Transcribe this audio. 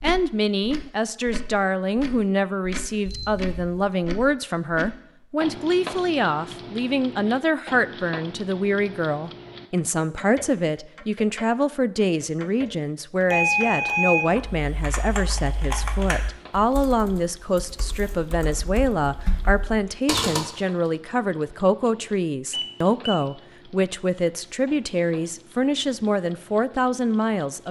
And Minnie, Esther's darling, who never received other than loving words from her, went gleefully off, leaving another heartburn to the weary girl. In some parts of it, you can travel for days in regions where as yet no white man has ever set his foot. All along this coast strip of Venezuela are plantations generally covered with cocoa trees, Yauco, which with its tributaries furnishes more than 4,000 miles